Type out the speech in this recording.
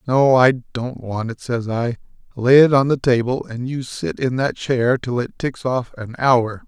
"No, I don't want it," says I. "Lay it on the table, and you sit in that chair till it ticks off an hour."